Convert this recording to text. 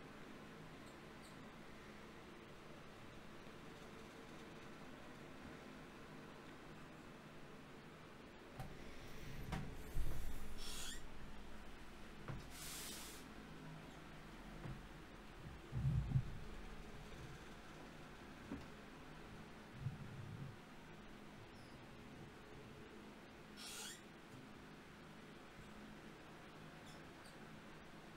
(no speech)